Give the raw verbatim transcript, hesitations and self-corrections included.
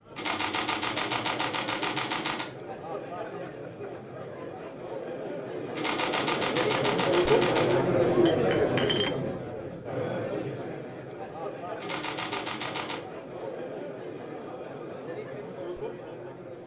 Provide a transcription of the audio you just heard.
(no speech)